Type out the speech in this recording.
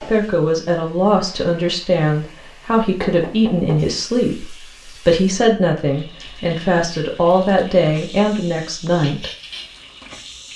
Ferko was at a loss to understand how he could have eaten in his sleep, but he said nothing and fasted all that day and the next night.